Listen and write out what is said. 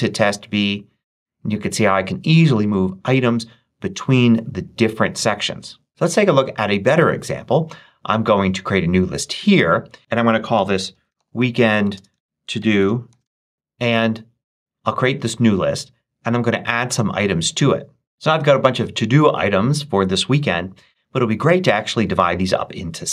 to test B. And you can see how I can easily move items between the different sections. So let's take a look at a better example. I'm going to create a new list here and I'm going to call this Weekend To Do, and I'll create this new list and I'm going to add some items to it. So I've got a bunch of to-do items for this weekend, but it'll be great to actually divide these up into